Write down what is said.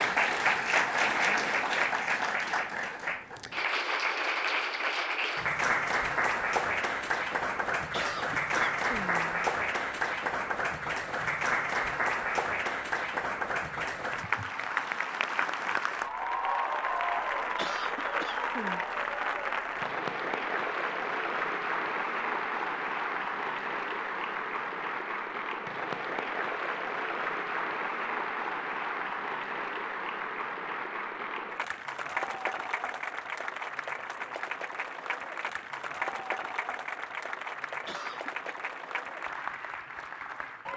(no speech)